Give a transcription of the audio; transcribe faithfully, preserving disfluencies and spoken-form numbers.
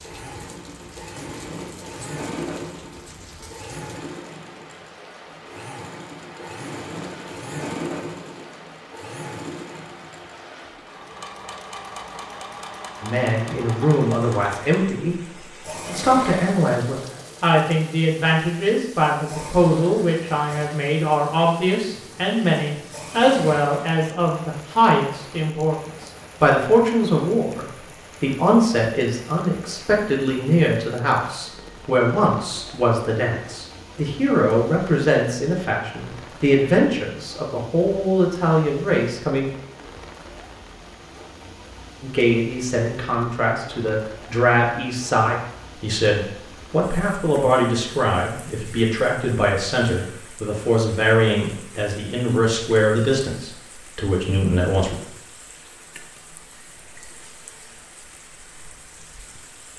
Man in a room otherwise empty. Stop to analyze what... I think the advantages by the proposal which I have made are obvious and many, as well as of the highest importance. By the fortunes of war, the onset is unexpectedly near to the house, where once was the dance. The hero represents, in a fashion, the adventures of the whole Italian race coming... Gaiety set in contrast to the drab east side. He said, "What path will a body describe if it be attracted by a center with a force varying as the inverse square of the distance?" To which Newton at once